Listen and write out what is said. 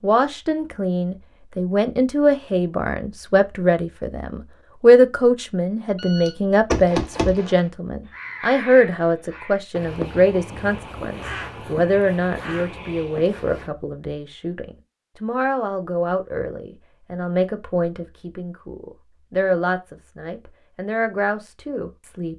Washed and clean, they went into a hay barn swept ready for them, where the coachman had been making up beds for the gentlemen. I heard how it's a question of the greatest consequence, whether or not you're to be away for a couple of days shooting. Tomorrow I'll go out early, and I'll make a point of keeping cool. There are lots of snipe, and there are grouse too. Sleep.